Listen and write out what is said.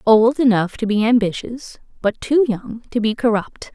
old enough to be ambitious, but too young to be corrupt.